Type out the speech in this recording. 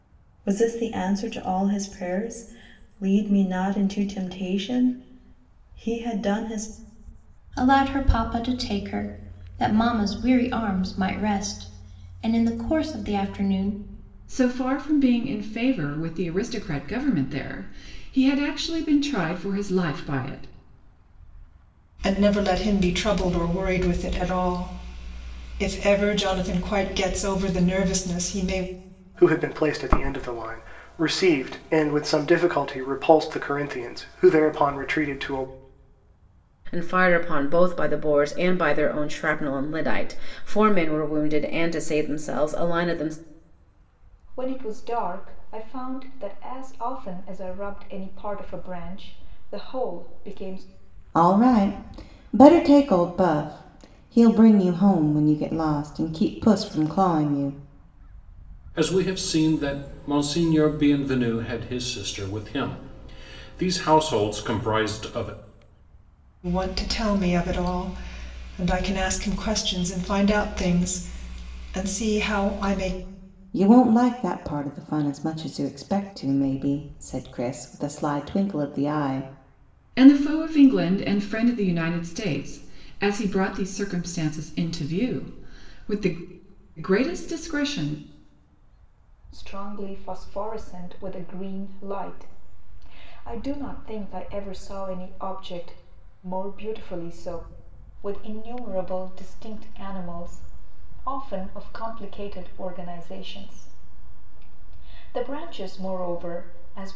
Was this the answer to all his prayers? Lead me not into temptation? He had done his... Allowed her papa to take her, that mamma's weary arms might rest, and in the course of the afternoon, so far from being in favor with the aristocrat government there, he had actually been tried for his life by it. And never let him be troubled or worried with it at all. If ever Jonathan quite gets over the nervousness, he may... Who had been placed at the end of the line, received, and with some difficulty repulsed the Corinthians, who thereupon retreated to a... and fired upon both by the Boers and by their own shrapnel and lyddite. 4 men were wounded, and to save themselves, a line of them... When it was dark, I found that as often as I rubbed any part of a branch, the whole became... All right. Better take old Buff. He'll bring you home when you get lost, and keep Puss from clawing you. As we have seen that Monsignor Bienvenu had his sister with him. These households comprised of it. You want to tell me of it all, and I can ask him questions and find out things, and see how I may... You won't like that part of the fun as much as you expect to, maybe, said Chris, with a sly twinkle of the eye. And the foe of England and friend of the United States, as he brought these circumstances into view, with the greatest discretion, strongly phosphorescent with a green light. I do not think I ever saw any object more beautifully so, with innumerable distinct animals, often of complicated organizations. The branches, moreover,